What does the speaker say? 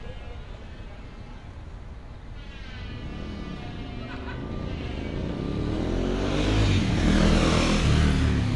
(no speech)